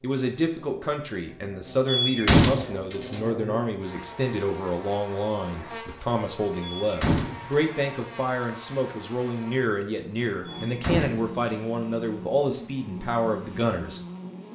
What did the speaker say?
It was a difficult country, and the Southern leaders must know that the Northern Army was extended over a long line, with Thomas holding the left. A great bank of fire and smoke was rolling nearer and yet nearer, and the cannon were fighting one another with all the speed and power of the gunners.